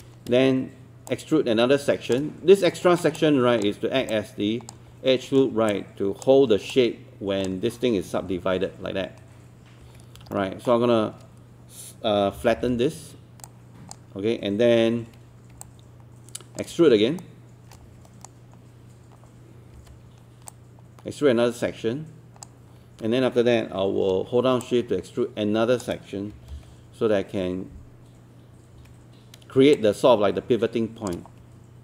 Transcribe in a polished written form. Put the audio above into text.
then extrude another section. This extra section, right, is to act as the edge loop, right, to hold the shape when this thing is subdivided like that. Right, so I'm gonna flatten this, okay, and then extrude again. Extrude another section, and then after that I will hold down shift to extrude another section so that I can create the sort of like the pivoting point.